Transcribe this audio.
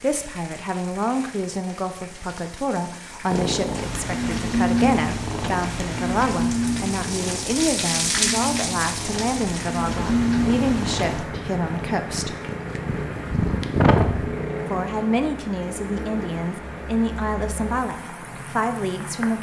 This pirate, having long cruised in the Gulf of Pocotoro on the ship expected to Cartagena, bound for Nicaragua, and not meeting any of them, resolved at last to land in Nicaragua, leaving his ship hid on the coast. For had many canoes of the Indians in the Isle of Zambales, 5 leagues from the